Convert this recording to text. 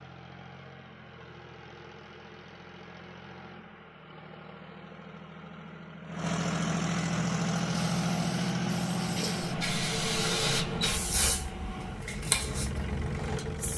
(no speech)